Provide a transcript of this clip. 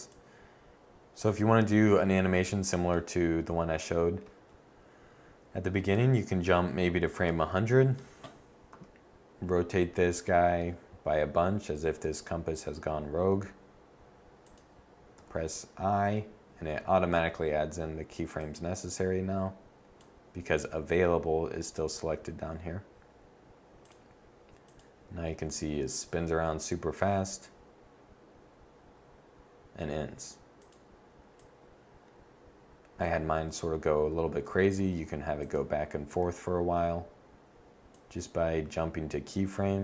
So if you want to do an animation similar to the one I showed at the beginning, you can jump maybe to frame 100, rotate this guy by a bunch as if this compass has gone rogue, press I, and it automatically adds in the keyframes necessary now because available is still selected down here. Now you can see it spins around super fast and ends. I had mine sort of go a little bit crazy. You can have it go back and forth for a while just by jumping to keyframes.